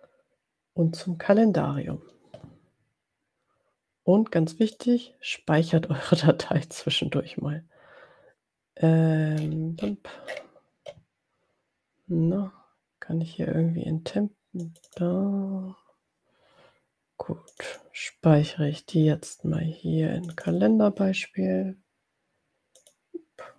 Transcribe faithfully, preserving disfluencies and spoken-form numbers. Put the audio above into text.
und zum Kalendarium. Und ganz wichtig, speichert eure Datei zwischendurch mal. Ähm, na, kann ich hier irgendwie in Temp... Da. Gut, speichere ich die jetzt mal hier in Kalenderbeispiel.